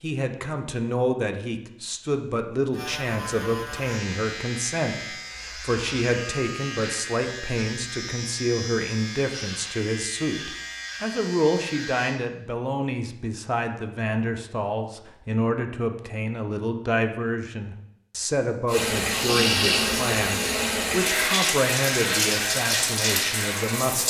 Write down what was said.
he had come to know that he stood but little chance of obtaining her consent, for she had taken but slight pains to conceal her indifference to his suit. As a rule, she dined at Belloni's beside the Van der Staals in order to obtain a little diversion, set about maturing his plans, which comprehended the assassination of the Mustang.